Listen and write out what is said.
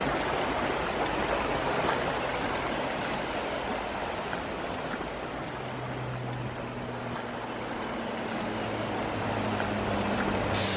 (no speech)